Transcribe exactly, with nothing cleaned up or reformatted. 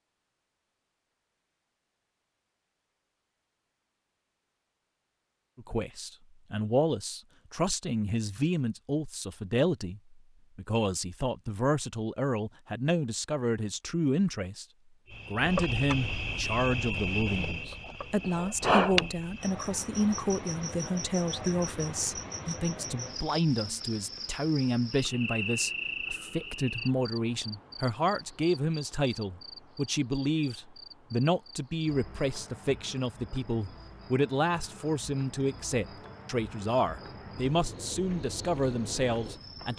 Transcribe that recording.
request, and Wallace, trusting his vehement oaths of fidelity, because he thought the versatile Earl had now discovered his true interest, granted him charge of the Lothingers. At last he walked out and across the inner courtyard of their hotel to the office. He thinks to blind us to his towering ambition by this affected moderation. Her heart gave him his title, which she believed the not-to-be-repressed affection of the people would at last force him to accept. Traitors are. They must soon discover themselves and